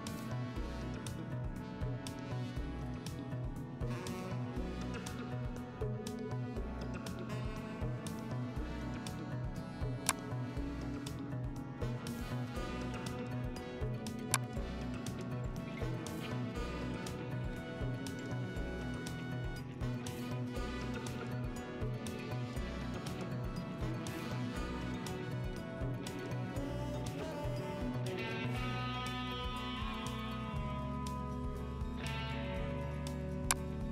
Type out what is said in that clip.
(no speech)